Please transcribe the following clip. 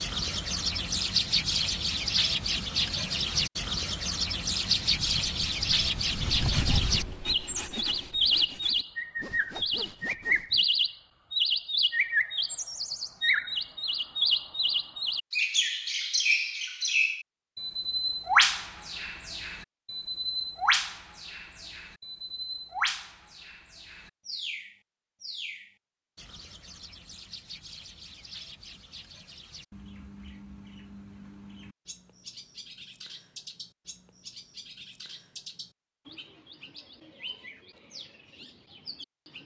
(no speech)